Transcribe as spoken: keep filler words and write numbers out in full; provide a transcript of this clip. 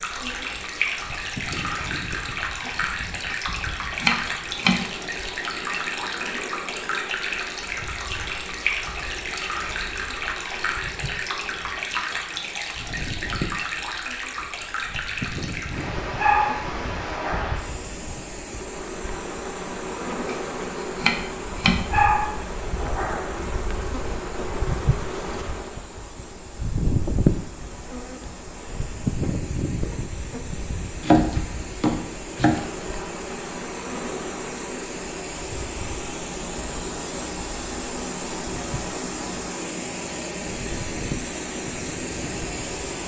(no speech)